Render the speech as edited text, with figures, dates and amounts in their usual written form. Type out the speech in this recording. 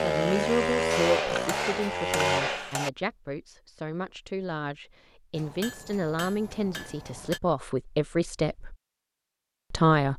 A miserable sort persisted in foothold, and the jackboots, so much too large, evinced an alarming tendency to slip off with every step. Tire.